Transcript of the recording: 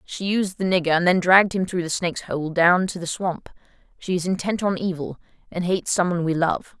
She used the nigger and then dragged him through the snake's hole down to the swamp. She is intent on evil and hates someone we love.